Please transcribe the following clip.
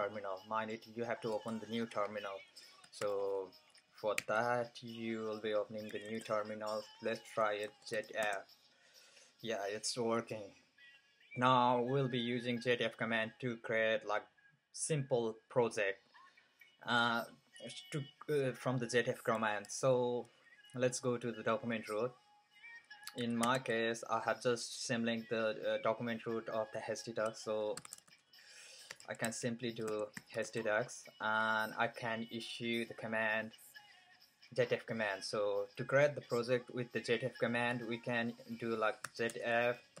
terminal. You have to open the new terminal. So for that you will be opening the new terminal. Let's try it. ZF. Yeah, it's working. Now we'll be using ZF command to create like simple project from the ZF command. So let's go to the document root. In my case, I have just symlinked the document root of the htdocs, so I can simply do htdocs and I can issue the command ZF command. So to create the project with the ZF command, we can do like ZF